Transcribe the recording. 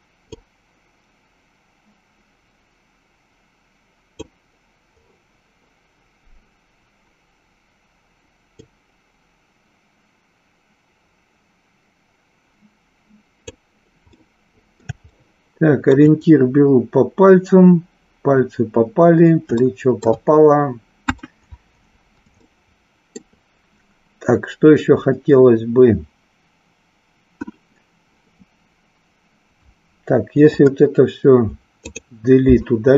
Так, ориентир беру по пальцам. Пальцы попали, плечо попало. Так, что еще хотелось бы? Так, если вот это все delete удалить.